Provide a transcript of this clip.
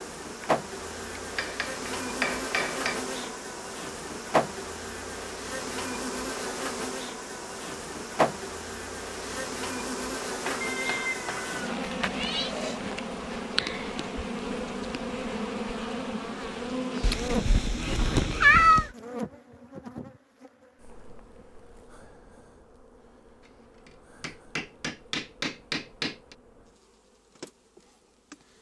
(no speech)